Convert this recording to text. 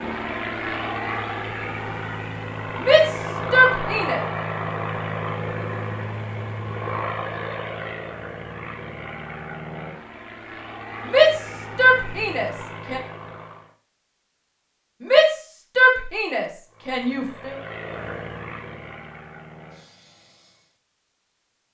Mr. Peanut! Mr. Penis! Mr. Penis! Can you